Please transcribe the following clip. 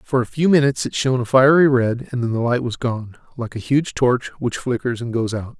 For a few minutes it shone a fiery red, and then the light was gone, like a huge torch which flickers and goes out.